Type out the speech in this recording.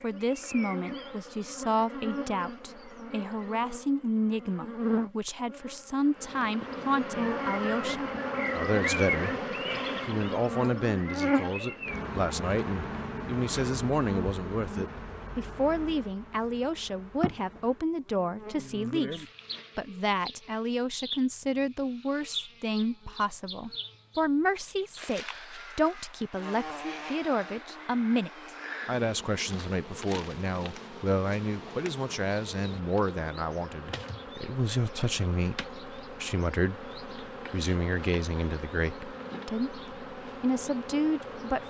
for this moment was to solve a doubt, a harassing enigma which had for some time haunted Alyosha. Now there's Vedder. He went off on a bend, as he calls it, last night, and even he says this morning it wasn't worth it. Before leaving, Alyosha would have opened the door to see Leif, but that Alyosha considered the worst thing possible. For mercy's sake, don't keep Alexei Fyodorovich a minute. I'd asked questions the night before, but now, well, I knew quite as much as, and more than, I wanted. It was your touching me, she muttered, resuming her gazing into the grate. In a subdued but